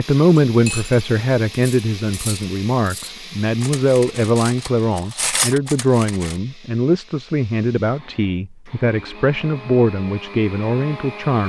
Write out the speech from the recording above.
At the moment when Professor Haddock ended his unpleasant remarks, Mademoiselle Eveline Clairon entered the drawing room and listlessly handed about tea with that expression of boredom which gave an oriental charm